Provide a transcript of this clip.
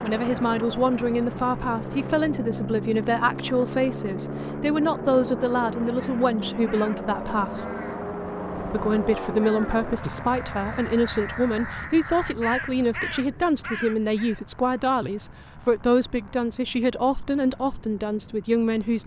Whenever his mind was wandering in the far past, he fell into this oblivion of their actual faces. They were not those of the lad and the little wench who belonged to that past. Burgoyne bid for the mill on purpose to spite her, an innocent woman, who thought it likely enough that she had danced with him in their youth at Squire Darley's, for at those big dances she had often and often danced with young men whose